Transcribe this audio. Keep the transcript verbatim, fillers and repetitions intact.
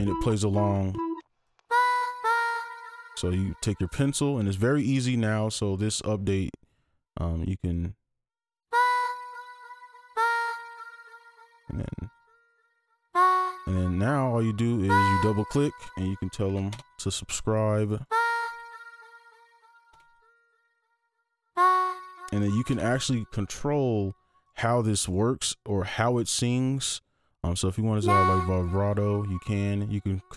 and it plays along. So you take your pencil, and it's very easy now. So this update, um, you can, and then, and then now all you do is you double click, and you can tell them to subscribe. And then you can actually control how this works or how it sings. Um, so if you want to have like vibrato, you can. You can